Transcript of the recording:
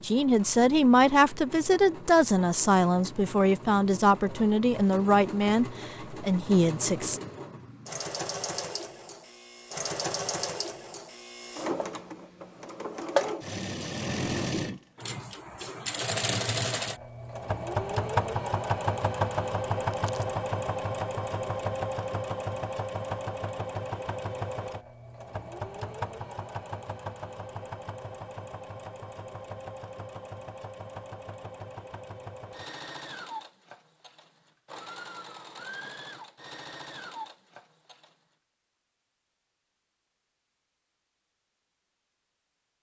Gene had said he might have to visit a dozen asylums before he found his opportunity and the right man, and he had succeeded.